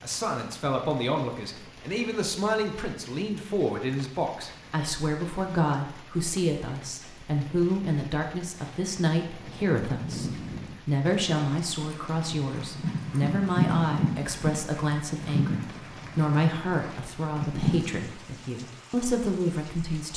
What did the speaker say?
A silence fell upon the onlookers, and even the smiling prince leaned forward in his box. I swear before God, who seeth us, and who in the darkness of this night heareth us, never shall my sword cross yours, never my eye express a glance of anger, nor my heart a throb of hatred with you. Most of the Louvre contains